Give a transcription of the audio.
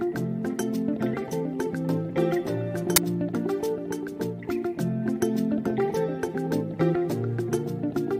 (no speech)